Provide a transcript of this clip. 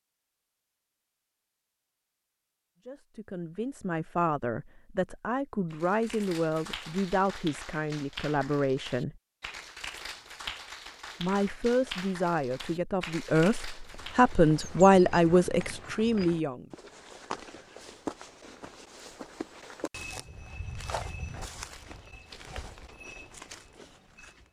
Just to convince my father that I could rise in the world without his kindly collaboration. My first desire to get off the earth happened while I was extremely young.